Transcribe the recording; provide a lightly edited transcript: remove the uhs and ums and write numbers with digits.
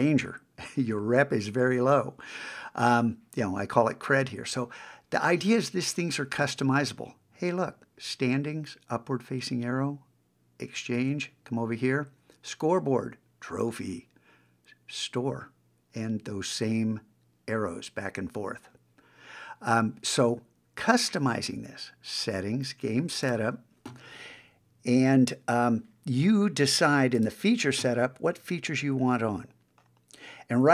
danger. Your rep is very low. I call it cred here. So the idea is these things are customizable. Hey, look, standings, upward facing arrow, exchange, come over here, scoreboard, trophy, store, and those same arrows back and forth. So customizing this, settings, game setup, and you decide in the feature setup what features you want on. And right